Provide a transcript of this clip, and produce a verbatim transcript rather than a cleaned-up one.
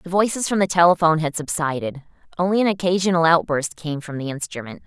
The voices from the telephone had subsided. Only an occasional outburst came from the instrument.